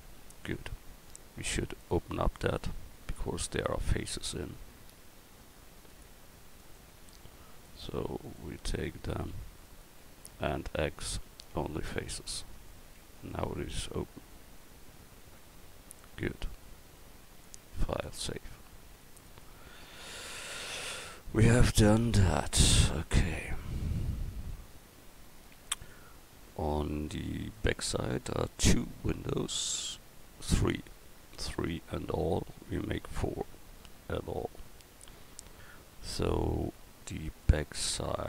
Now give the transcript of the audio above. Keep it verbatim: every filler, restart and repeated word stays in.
Good. We should open up that because there are faces in. So we take them and X only faces. Now it is open. Good. File save. We have done that. Okay. On the back side are two windows. Three. Three and all. We make four and all. So the back side